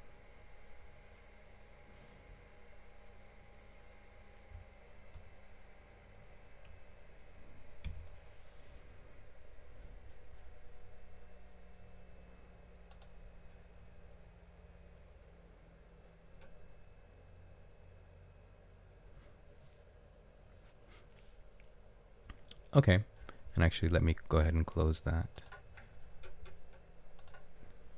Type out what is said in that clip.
Okay, and actually let me go ahead and close that.